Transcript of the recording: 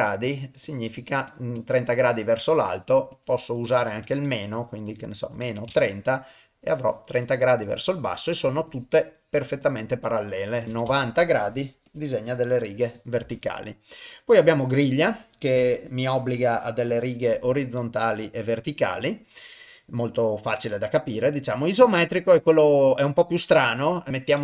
gradi significa 30 gradi verso l'alto, posso usare anche il meno, quindi che ne so, meno 30, e avrò 30 gradi verso il basso e sono tutte perfettamente parallele. 90 gradi disegna delle righe verticali. Poi abbiamo griglia che mi obbliga a delle righe orizzontali e verticali, molto facile da capire, diciamo. Isometrico è quello, è un po' più strano, mettiamo